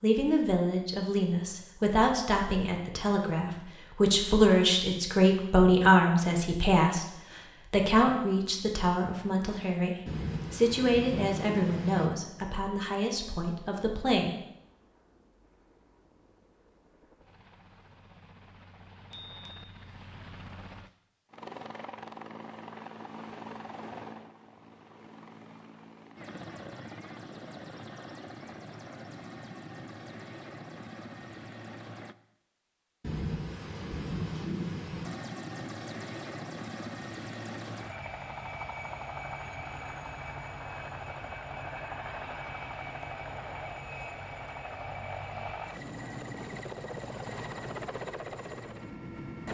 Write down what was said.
Leaving the village of Linas without stopping at the telegraph, which flourished its great bony arms as he passed, the Count reached the tower of Montlhéry, situated, as everyone knows, upon the highest point of the plain.